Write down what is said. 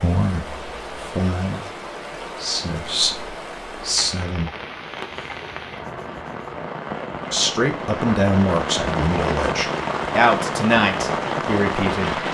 4, 5, 6, 7. Straight up and down marks on the window ledge. Out tonight, he repeated.